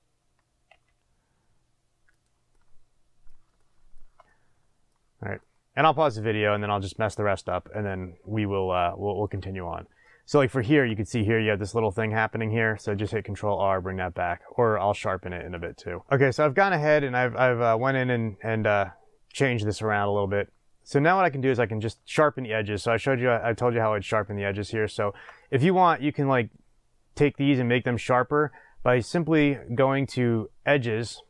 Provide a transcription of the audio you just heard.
All right, and I'll pause the video and then I'll just mess the rest up and then we will we'll continue on. So like for here, you can see here you have this little thing happening here. So just hit Control-R, bring that back, or I'll sharpen it in a bit too. Okay, so I've gone ahead and I've went in and changed this around a little bit. So now what I can do is I can just sharpen the edges. So I told you how I'd sharpen the edges here. So if you want, you can like take these and make them sharper by simply going to Edges,